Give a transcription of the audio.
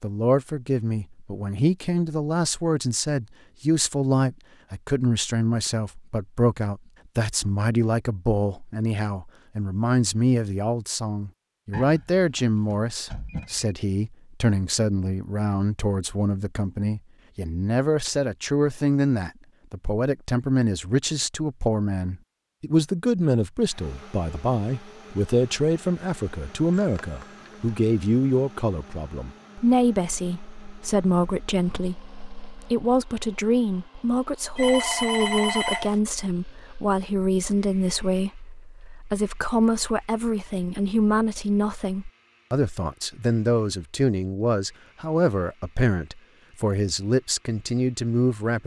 The Lord forgive me, but when he came to the last words and said, useful light, I couldn't restrain myself, but broke out, that's mighty like a bull, anyhow, and reminds me of the old song. You're right there, Jim Morris, said he, turning suddenly round towards one of the company. You never said a truer thing than that. The poetic temperament is riches to a poor man. It was the good men of Bristol, by the by, with their trade from Africa to America, who gave you your colour problem. Nay, Bessie, said Margaret gently. It was but a dream. Margaret's whole soul rose up against him while he reasoned in this way, as if commerce were everything and humanity nothing. Other thoughts than those of tuning was, however, apparent, for his lips continued to move rapidly.